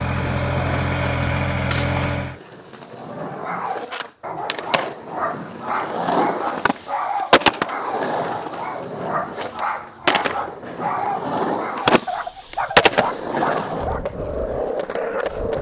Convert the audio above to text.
(no speech)